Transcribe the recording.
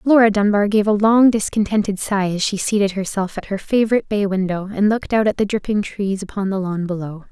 Laura Dunbar gave a long, discontented sigh as she seated herself at her favorite bay window and looked out at the dripping trees upon the lawn below.